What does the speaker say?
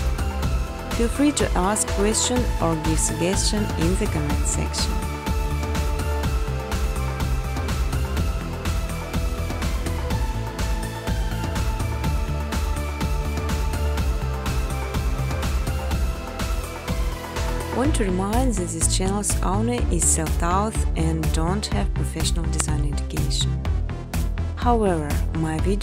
Feel free to ask questions or give suggestions in the comment section. Want to remind that this channel's owner is self-taught and don't have professional design education. However, my video